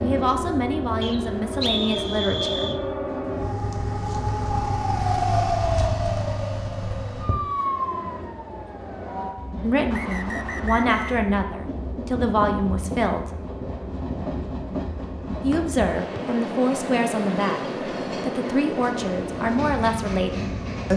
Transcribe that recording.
We have also many volumes of miscellaneous literature. In written form, one after another, till the volume was filled. You observe from the 4 squares on the back that the 3 orchards are more or less related.